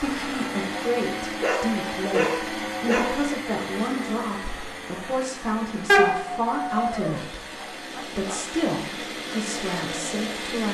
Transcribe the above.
to keep a great, deep lake, and because of that one drop, the horse found himself far out in it. But still, he swam safe to land.